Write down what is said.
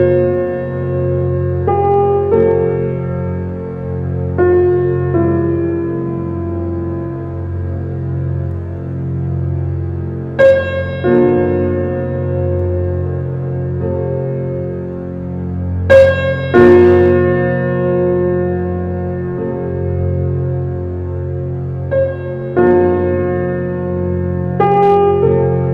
(no speech)